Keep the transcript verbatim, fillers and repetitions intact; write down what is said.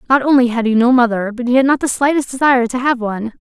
Not only had he no mother, but he had not the slightest desire to have one.